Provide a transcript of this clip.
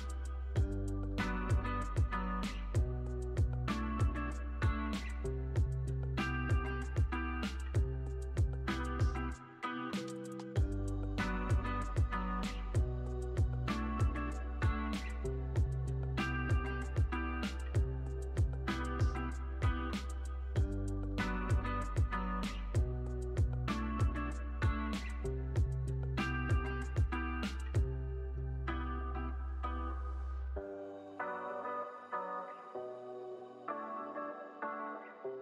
(no speech)